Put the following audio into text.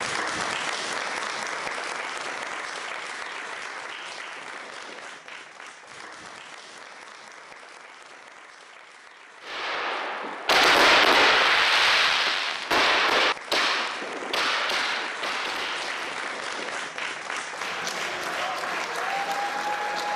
(no speech)